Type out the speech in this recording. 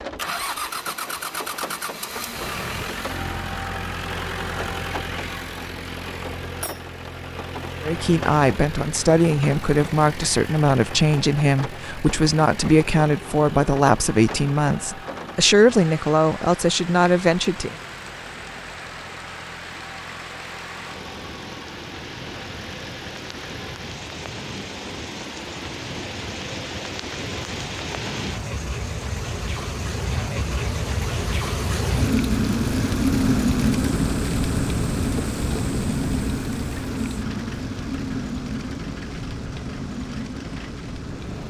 A very keen eye bent on studying him could have marked a certain amount of change in him, which was not to be accounted for by the lapse of 18 months. Assuredly, Niccolo, else I should not have ventured to.